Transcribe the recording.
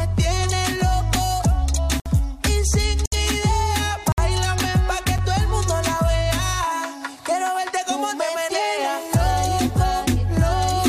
(no speech)